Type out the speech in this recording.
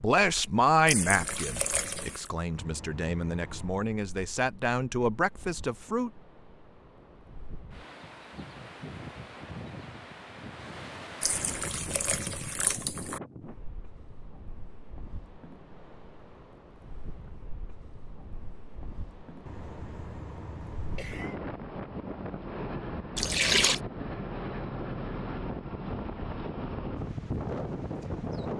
"Bless my napkin!" exclaimed Mr. Damon the next morning as they sat down to a breakfast of fruit.